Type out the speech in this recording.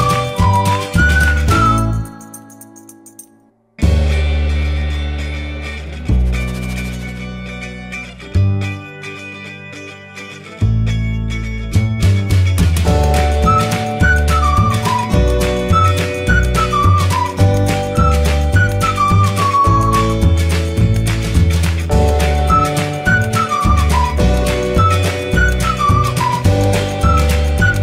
(no speech)